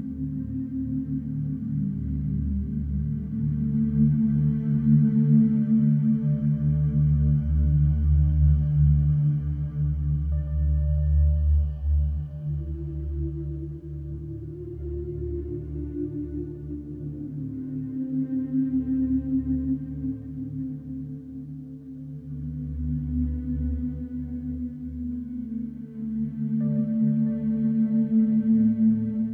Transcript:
(no speech)